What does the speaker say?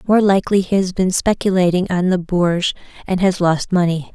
More likely he has been speculating on the bourse and has lost money.